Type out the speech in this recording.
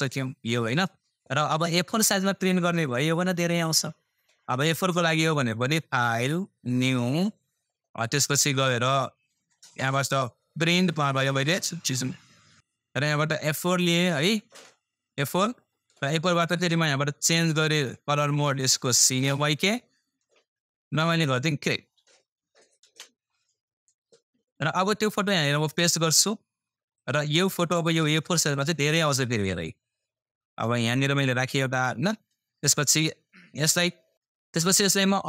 सक्यौँ यो होइन र अब A4 साइजमा प्रिन्ट गर्ने भयो यो पनि धेरै आउँछ अब A4 को लागि हो भने पनि फाइल न्यू त्यसपछि गएर यहाँबाट प्रिन्ट भयो मैले र यहाँबाट A4 लिए है A4 र A4 बाट फेरि म यहाँबाट चेन्ज गरे कलर मोड यसको CMYK र मैले गर्दिन क्लिक र अब त्यो फोटो यहाँ म पेस्ट गर्छु र यो फोटो अब यो A4 साइजमा चाहिँ धेरै आउँछ फेरि हेरै अब यहाँनिर मैले राखेँ एउटा हैन त्यसपछि यसलाई म